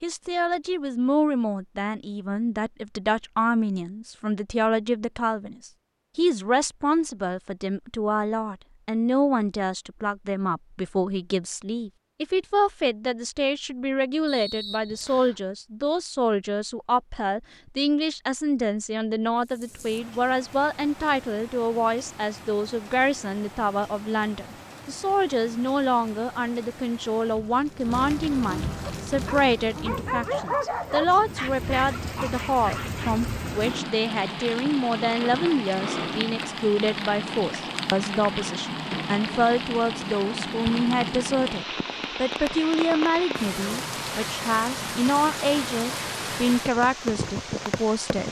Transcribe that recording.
His theology was more remote than even that of the Dutch Arminians from the theology of the Calvinists. He is responsible for them to our Lord, and no one dares to pluck them up before he gives leave. If it were fit that the state should be regulated by the soldiers, those soldiers who upheld the English ascendancy on the north of the Tweed were as well entitled to a voice as those who garrisoned the Tower of London. The soldiers, no longer under the control of one commanding mind, separated into factions. The lords repaired to the hall, from which they had during more than 11 years been excluded by force, was the opposition, and fell towards those whom he had deserted. That peculiar malignity which has, in all ages, been characteristic of apostate